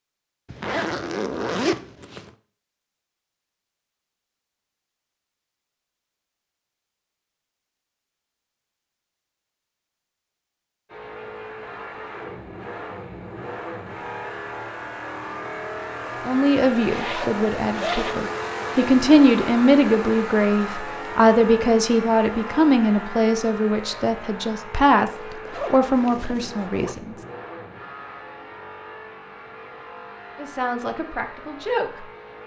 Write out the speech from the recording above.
"Only a view," said Wood abstractedly. He continued, immitigably grave, either because he thought it becoming in a place over which death had just passed, or for more personal reasons. "It sounds like a practical joke."